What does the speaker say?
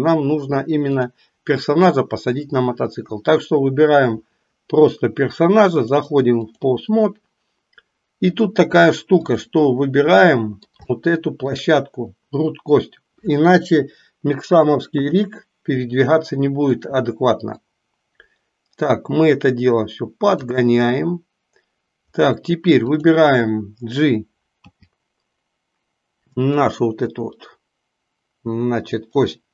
Нам нужно именно персонажа посадить на мотоцикл. Так что выбираем просто персонажа, заходим в Pose Mode. И тут такая штука, что выбираем вот эту площадку Root Cost. Иначе миксамовский риг передвигаться не будет адекватно. Так, мы это дело все подгоняем. Так, теперь выбираем G. Нашу вот эту вот, значит, кость